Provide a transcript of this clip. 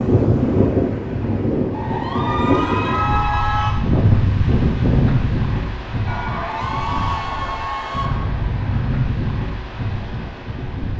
(no speech)